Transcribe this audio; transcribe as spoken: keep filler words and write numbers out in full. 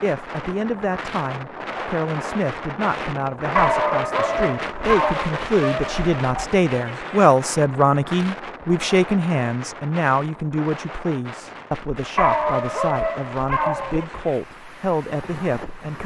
If, at the end of that time, Carolyn Smith did not come out of the house across the street, they could conclude that she did not stay there. "Well," said Ronicky, "we've shaken hands, and now you can do what you please." Up with a shock by the sight of Ronicky's big Colt, held at the hip and